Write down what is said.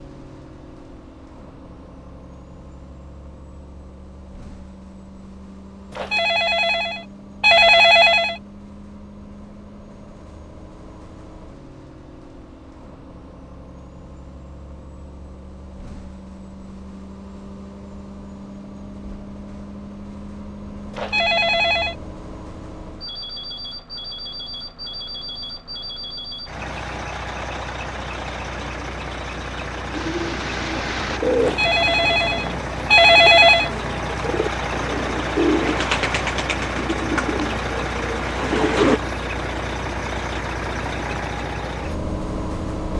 (no speech)